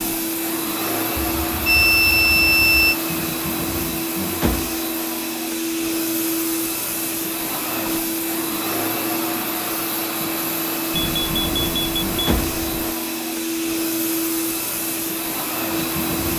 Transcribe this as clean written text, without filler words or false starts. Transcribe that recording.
(no speech)